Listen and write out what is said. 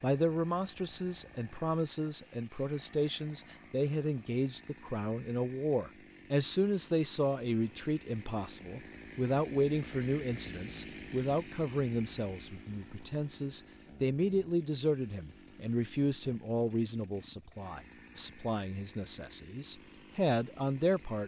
By their remonstrances and promises and protestations they had engaged the crown in a war. As soon as they saw a retreat impossible, without waiting for new incidents, without covering themselves with new pretenses, they immediately deserted him and refused him all reasonable supply, supplying his necessities, had, on their part,